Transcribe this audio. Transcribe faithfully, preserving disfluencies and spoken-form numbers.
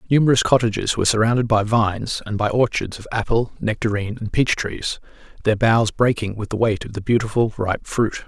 Numerous cottages were surrounded by vines and by orchards of apple, nectarine, and peach trees, their boughs breaking with the weight of the beautiful, ripe fruit.